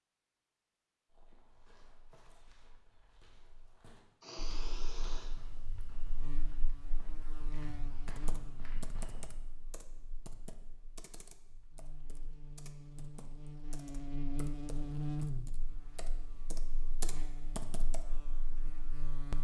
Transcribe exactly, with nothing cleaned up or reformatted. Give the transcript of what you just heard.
(no speech)